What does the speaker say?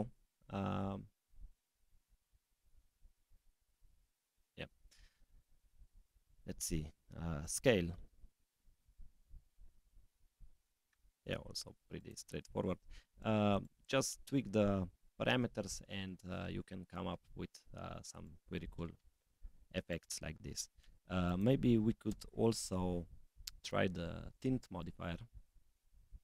Yeah. Let's see. Scale. Yeah, also pretty straightforward. Just tweak the parameters and you can come up with some very cool effects like this. Maybe we could also try the tint modifier.